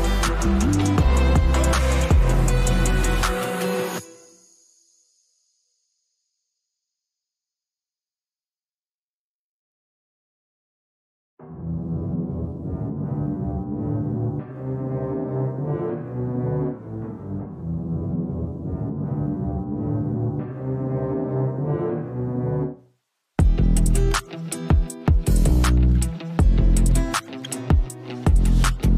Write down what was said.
(no speech)